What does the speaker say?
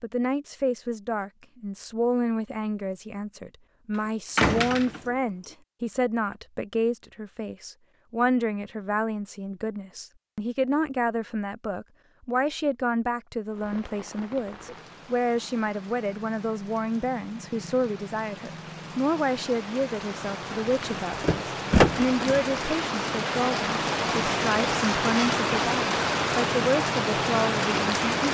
But the knight's face was dark and swollen with anger as he answered. "My sworn friend." He said not, but gazed at her face, wondering at her valiancy and goodness. He could not gather from that book why she had gone back to the lone place in the woods, whereas she might have wedded one of those warring barons who sorely desired her, nor why she had yielded herself to the witch of that place, and endured with patience her thraldom, with stripes and torments of the body, like the worst of the thralls of the ancient people.